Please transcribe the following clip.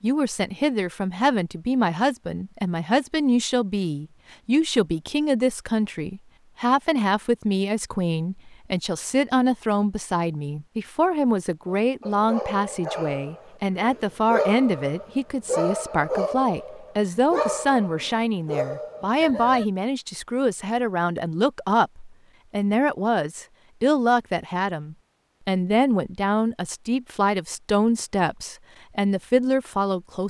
You were sent hither from heaven to be my husband, and my husband you shall be. You shall be king of this country, half and half with me as queen, and shall sit on a throne beside me." Before him was a great long passageway, and at the far end of it he could see a spark of light, as though the sun were shining there. By and by he managed to screw his head around and look up, and there it was, ill luck that had him, and then went down a steep flight of stone steps, and the fiddler followed close